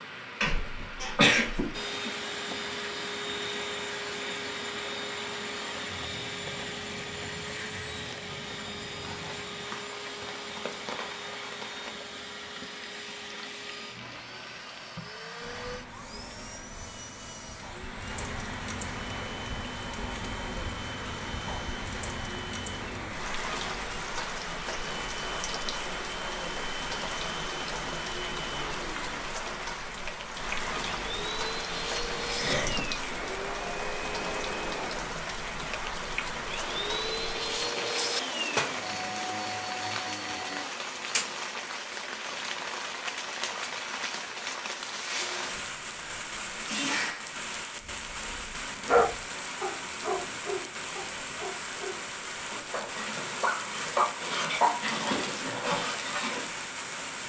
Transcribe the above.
(no speech)